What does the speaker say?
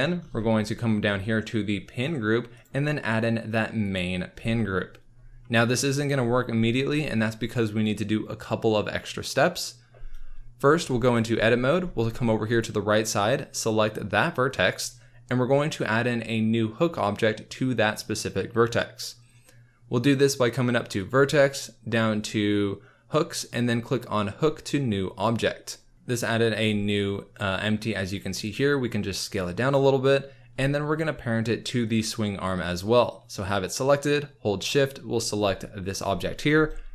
And we're going to come down here to the pin group and then add in that main pin group. Now this isn't going to work immediately, and that's because we need to do a couple of extra steps. First, we'll go into edit mode. We'll come over here to the right side, select that vertex, and we're going to add in a new hook object to that specific vertex. We'll do this by coming up to vertex, down to hooks, and then click on hook to new object. This added a new empty, as you can see here. We can just scale it down a little bit, and then we're going to parent it to the swing arm as well. So have it selected, hold shift, we'll select this object here,